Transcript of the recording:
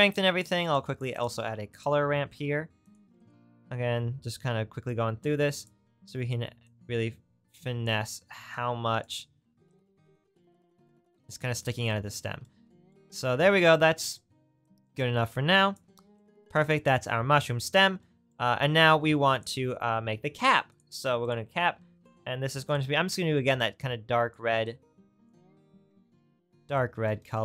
strength and everything. I'll quickly also add a color ramp here. Again, just kind of quickly going through this so we can really finesse how much is kind of sticking out of the stem. So there we go. That's good enough for now. Perfect. That's our mushroom stem. And now we want to make the cap. So we're going to cap. And this is going to be, I'm just going to do again that kind of dark red color.